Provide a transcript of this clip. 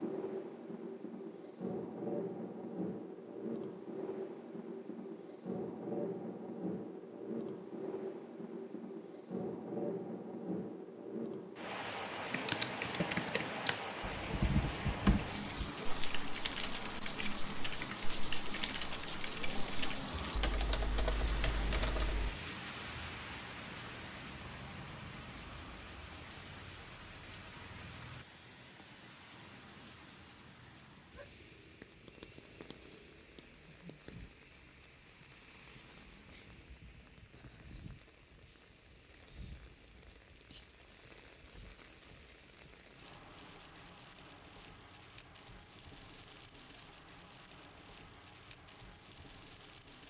(no speech)